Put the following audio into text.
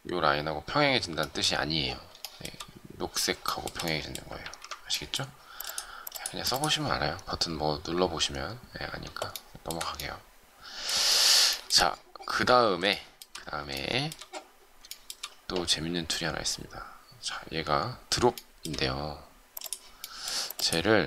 요 라인하고 평행해진다는 뜻이 아니에요. 네, 녹색하고 평행해지는 거예요. 아시겠죠? 네, 그냥 써보시면 알아요. 버튼 뭐 눌러보시면 네, 아니까 넘어가게요. 자, 그 다음에 또 재밌는 툴이 하나 있습니다. 자, 얘가 드롭인데요. 쟤를